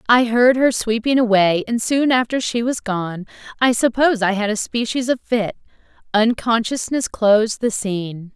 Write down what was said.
I heard her sweeping away, and soon after she was gone, I suppose I had a species of fit. Unconsciousness closed the scene.